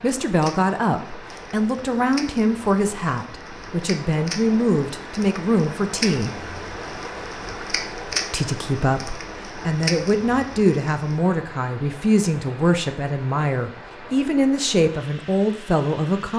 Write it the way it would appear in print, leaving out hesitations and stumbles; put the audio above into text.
Mr. Bell got up and looked around him for his hat, which had been removed to make room for tea. Tea to keep up, and that it would not do to have a Mordecai refusing to worship and admire, even in the shape of an old fellow of a